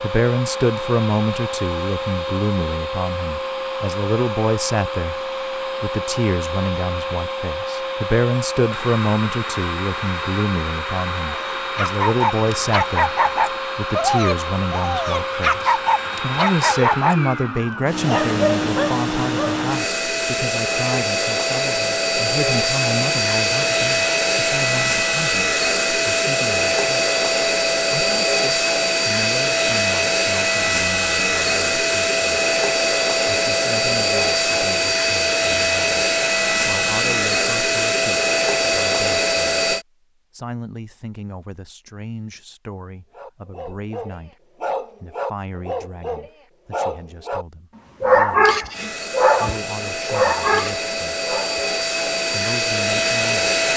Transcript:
The Baron stood for a moment or two looking gloomily upon him, as the little boy sat there, with the tears running down his white face. The Baron stood for a moment or two looking gloomily upon him, as the little boy sat there, with the tears running down his white face. When I was sick, my mother bade Gretchen carry me to a far part of the house, because I cried and so troubled her. I heard him tell my mother all about it now. He tried not to come here, and she did not escape. I felt sick. The mellow sunlight fell through the window upon Aunt Kirsten, as she sat in the walk with Mrs. Cat and her mother, while Otto lay crossed to her feet upon a bearskin, silently thinking over the strange story of a brave knight and a fiery dragon that she had just told him. Little Otto shuddered as he listened, and those were night no more.